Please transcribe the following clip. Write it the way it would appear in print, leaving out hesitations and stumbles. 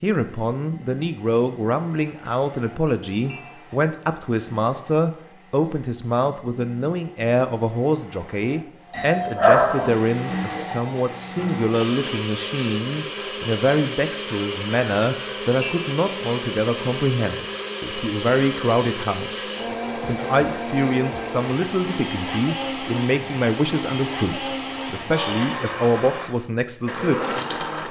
Hereupon the negro, grumbling out an apology, went up to his master, opened his mouth with the knowing air of a horse jockey, and adjusted therein a somewhat singular-looking machine in a very dexterous manner that I could not altogether comprehend, to a very crowded house, and I experienced some little difficulty in making my wishes understood, especially as our box was next to the slips,